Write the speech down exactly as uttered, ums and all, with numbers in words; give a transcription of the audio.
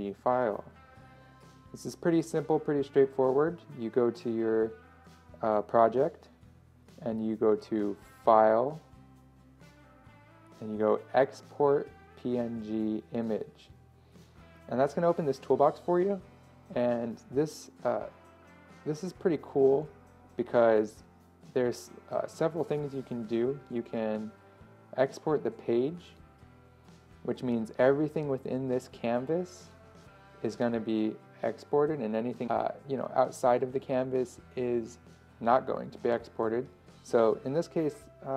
the file. This is pretty simple, pretty straightforward. You go to your uh, project and you go to File and you go Export P N G Image. And that's going to open this toolbox for you. And this, uh, this is pretty cool because there's uh, several things you can do. You can export the page, which means everything within this canvas is going to be exported, and anything uh, you know outside of the canvas is not going to be exported. So in this case, uh,